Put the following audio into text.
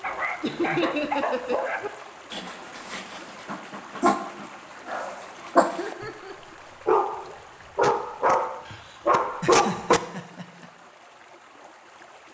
(no speech)